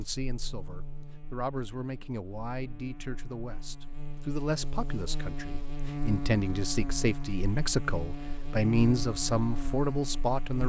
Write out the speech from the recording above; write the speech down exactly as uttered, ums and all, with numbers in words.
and silver, the robbers were making a wide detour to the west, through the less populous country, intending to seek safety in Mexico by means of some fordable spot on the